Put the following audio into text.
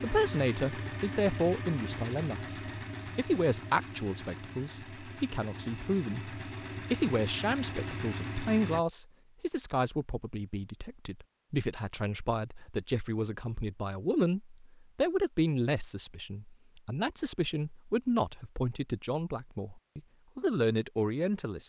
The personator is therefore in this dilemma. If he wears actual spectacles, he cannot see through them. If he wears sham spectacles of plain glass, his disguise will probably be detected. If it had transpired that Geoffrey was accompanied by a woman, there would have been less suspicion, and that suspicion would not have pointed to John Blackmore. He was a learned Orientalist.